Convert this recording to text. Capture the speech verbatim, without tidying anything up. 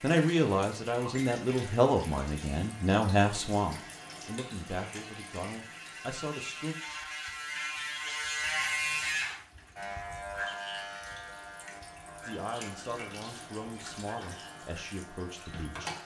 Then I realized that I was in that little hell of mine again, now half swamp. And looking back over the tunnel, I saw the street. The island saw the launch growing smaller as she approached the beach.